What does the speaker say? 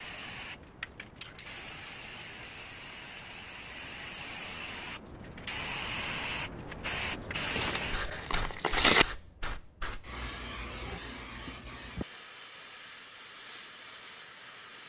(no speech)